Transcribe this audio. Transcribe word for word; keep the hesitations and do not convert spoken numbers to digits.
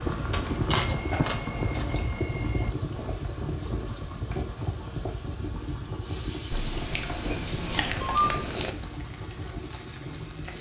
(no speech)